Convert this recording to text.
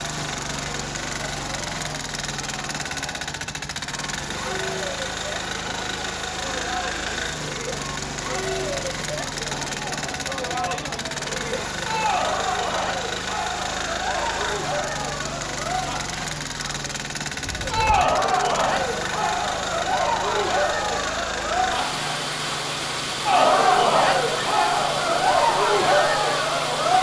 (no speech)